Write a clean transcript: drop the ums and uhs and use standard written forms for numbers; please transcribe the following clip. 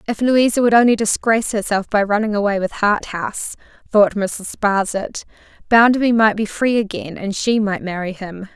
If Louisa would only disgrace herself by running away with Harthouse, thought Mrs. Sparsit, Bounderby might be free again, and she might marry him.